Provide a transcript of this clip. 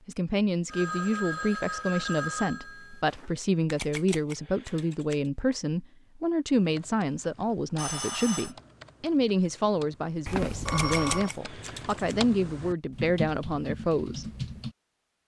His companions gave the usual brief exclamation of assent, but perceiving that their leader was about to lead the way in person, one or two made signs that all was not as it should be. Animating his followers by his voice and his own example, Hawkeye then gave the word to bear down upon their foes.